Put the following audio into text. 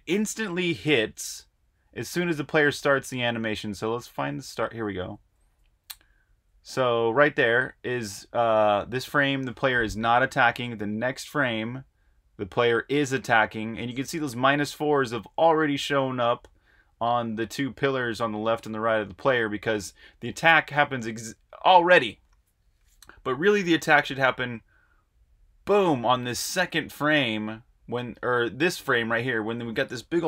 instantly hits as soon as the player starts the animation. So let's find the start. Here we go. So right there is this frame, the player is not attacking. The next frame, the player is attacking. And you can see those -4s have already shown up on the 2 pillars on the left and the right of the player because the attack happens already. But really the attack should happen, boom, on this second frame, or this frame right here, when we got this big